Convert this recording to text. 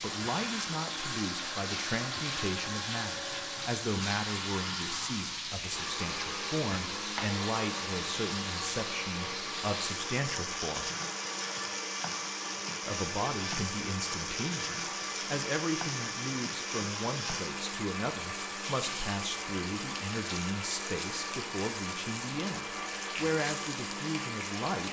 But light is not produced by the transmutation of matter, as though matter were in receipt of a substantial form, and light were a certain inception of substantial form of a body can be instantaneous, as everything that moves from one place to another must pass through the intervening space before reaching the end, whereas with the diffusion of light